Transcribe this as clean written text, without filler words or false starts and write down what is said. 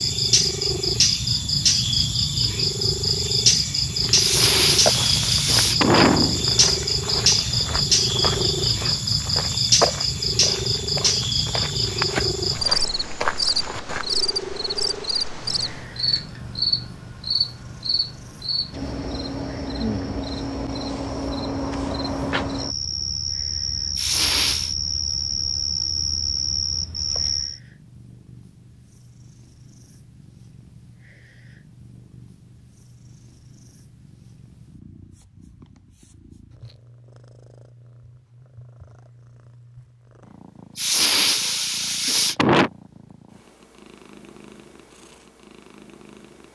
(no speech)